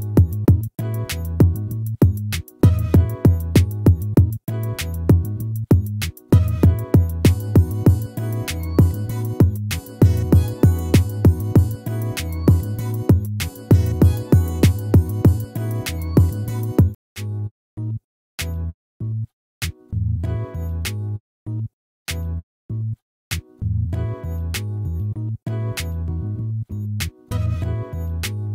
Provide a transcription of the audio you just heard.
(no speech)